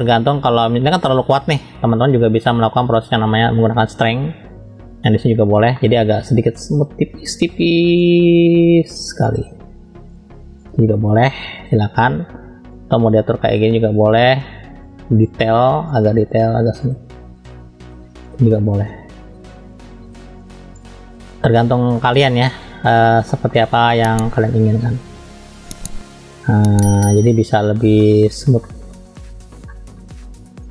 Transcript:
Tergantung, kalau ini kan terlalu kuat nih, teman-teman juga bisa melakukan proses yang namanya menggunakan strength. Yang di sini juga boleh, jadi agak sedikit smooth, tipis sekali. Juga boleh, silakan. Atau mau diatur kayak gini juga boleh. Detail, agak smooth juga boleh. Tergantung kalian ya, seperti apa yang kalian inginkan. Jadi bisa lebih smooth.